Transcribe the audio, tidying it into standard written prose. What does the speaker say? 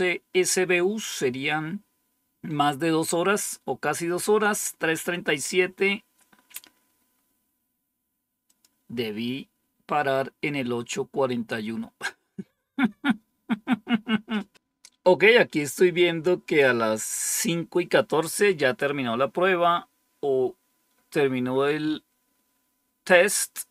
SBUs serían más de 2 horas o casi 2 horas. 3:37. Debí parar en el 8:41. Ok, aquí estoy viendo que a las 5:14 ya terminó la prueba o terminó el test.